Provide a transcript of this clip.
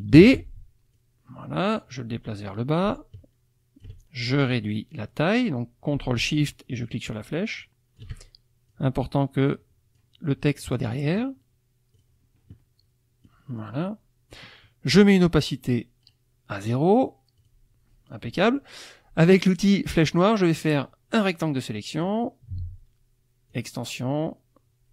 D. Voilà, je le déplace vers le bas. Je réduis la taille, donc CTRL-SHIFT et je clique sur la flèche. Important que le texte soit derrière. Voilà. Je mets une opacité à 0. Impeccable. Avec l'outil flèche noire, je vais faire un rectangle de sélection. Extension.